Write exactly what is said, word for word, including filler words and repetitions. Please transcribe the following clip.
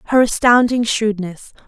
Her astounding shrewdness